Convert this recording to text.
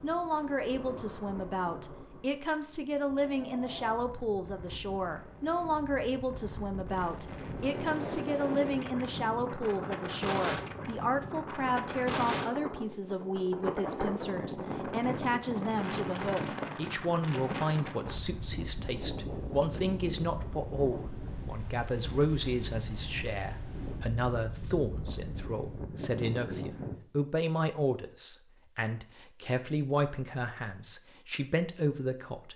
No longer able to swim about, it comes to get a living in the shallow pools of the shore. No longer able to swim about, it comes to get a living in the shallow pools of the shore. The artful crab tears off other pieces of weed with its pincers and attaches them to the hooks. Each one will find what suits his taste. One thing is not for all. One gathers roses as his share, another thorns enthrall. Said OEnothea, "Obey my orders." And, carefully wiping her hands, she bent over the cot